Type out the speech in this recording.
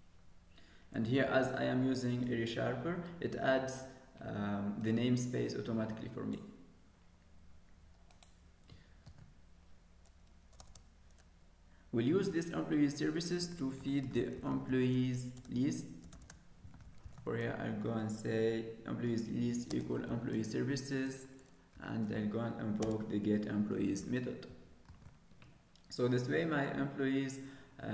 And here, as I am using a ReSharper, it adds the namespace automatically for me. We'll use this employee services to feed the employees list. For here, I'll go and say employees list equal employee services, and I'll go and invoke the get employees method. So this way my employees